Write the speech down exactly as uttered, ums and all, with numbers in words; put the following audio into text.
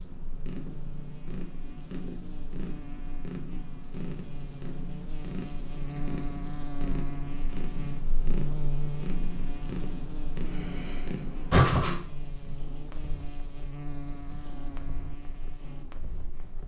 (no speech)